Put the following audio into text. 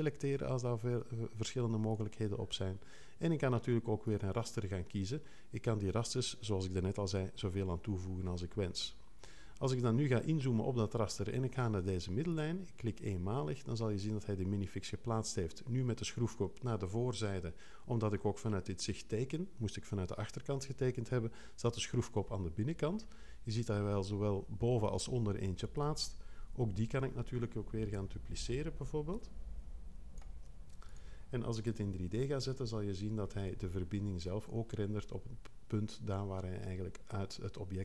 selecteren als daar verschillende mogelijkheden op zijn. En ik kan natuurlijk ook weer een raster gaan kiezen. Ik kan die rasters, zoals ik daarnet al zei, zoveel aan toevoegen als ik wens. Als ik dan nu ga inzoomen op dat raster en ik ga naar deze middellijn, ik klik eenmalig, dan zal je zien dat hij de minifix geplaatst heeft. Nu met de schroefkop naar de voorzijde, omdat ik ook vanuit dit zicht teken, moest ik vanuit de achterkant getekend hebben, zat de schroefkop aan de binnenkant. Je ziet dat hij wel zowel boven als onder eentje plaatst. Ook die kan ik natuurlijk ook weer gaan dupliceren bijvoorbeeld. En als ik het in 3D ga zetten, zal je zien dat hij de verbinding zelf ook rendert op het punt daar waar hij eigenlijk uit het object